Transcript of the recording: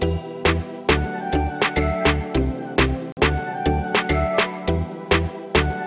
(no speech)